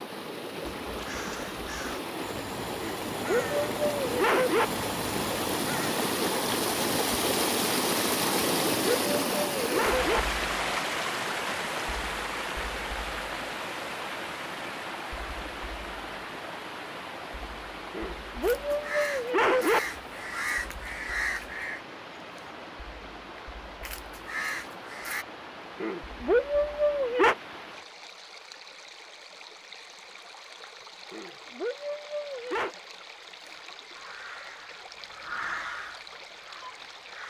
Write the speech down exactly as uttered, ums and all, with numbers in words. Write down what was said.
(no speech)